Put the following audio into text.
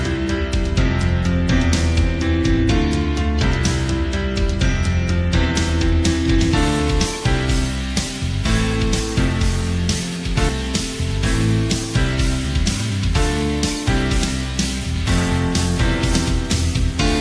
(no speech)